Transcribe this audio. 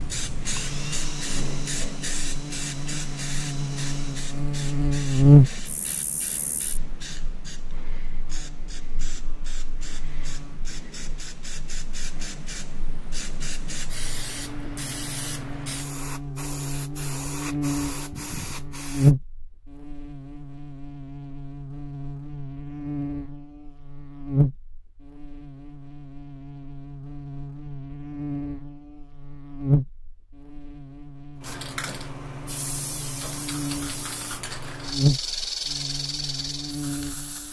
(no speech)